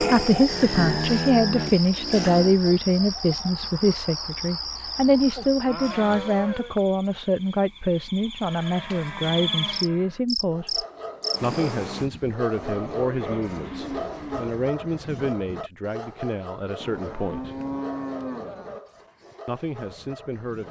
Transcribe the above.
After his departure he had to finish the daily routine of business with his secretary, and then he still had to drive round to call on a certain great personage on a matter of grave and serious import. Nothing has since been heard of him or his movements, and arrangements have been made to drag the canal at a certain point. Nothing has since been heard of